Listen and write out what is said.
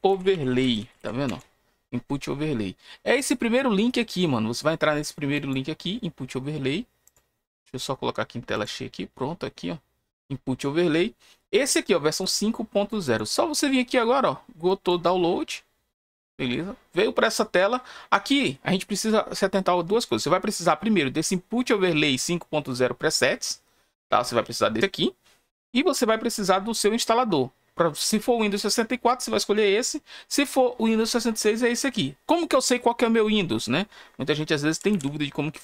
overlay, tá vendo? Input overlay. É esse primeiro link aqui, mano. Você vai entrar nesse primeiro link aqui, input overlay. Deixa eu só colocar aqui em tela cheia aqui, pronto, aqui, ó. Input overlay. Esse aqui, ó, versão 5.0. Só você vir aqui agora, ó, go to download. Beleza? Veio para essa tela. Aqui a gente precisa se atentar a duas coisas. Você vai precisar primeiro desse input overlay 5.0 presets, tá? Você vai precisar desse aqui. E você vai precisar do seu instalador. Se for o Windows 64, você vai escolher esse. Se for o Windows 66, é esse aqui. Como que eu sei qual que é o meu Windows, né? Muita gente às vezes tem dúvida de como que